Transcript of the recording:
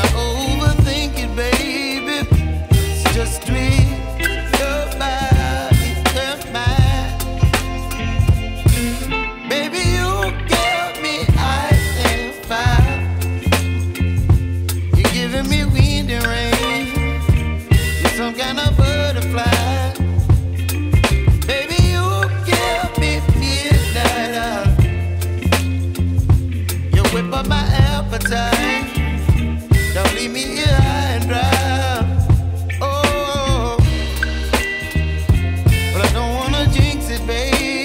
overthink it, baby. It's just me. Some kind of butterfly, baby, you give me midnight. You whip up my appetite. Don't leave me here high and dry. Oh, but I don't wanna jinx it, baby.